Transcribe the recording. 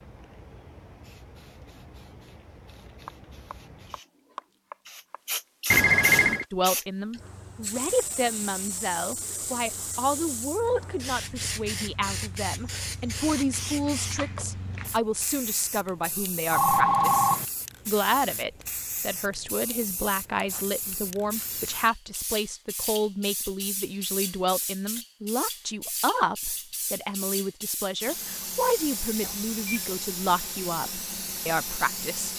Dwelt in them. Read them, Mademoiselle. Why, all the world could not persuade me out of them. And for these fools' tricks, I will soon discover by whom they are practiced. Glad of it, said Hurstwood, his black eyes lit with a warmth which half displaced the cold make-believe that usually dwelt in them. Locked you up? Said Emily with displeasure. Why do you permit Ludovico to lock you up? They are practiced,